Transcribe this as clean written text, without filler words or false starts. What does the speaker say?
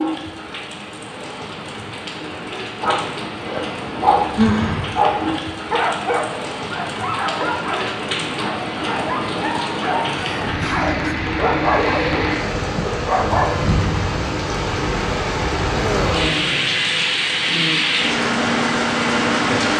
(no speech)